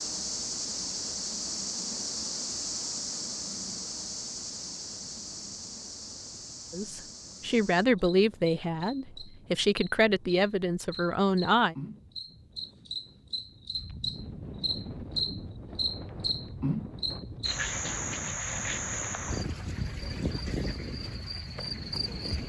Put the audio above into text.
She rather believed they had, if she could credit the evidence of her own eye.